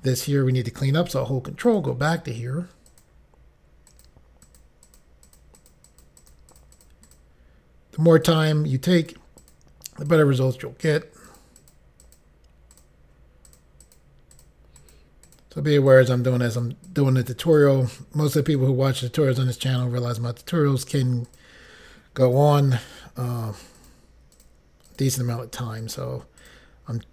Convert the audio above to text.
This here we need to clean up, so I'll hold Control, go back to here. The more time you take, the better results you'll get. So be aware as I'm doing the tutorial. Most of the people who watch tutorials on this channel realize my tutorials can go on a decent amount of time. So I'm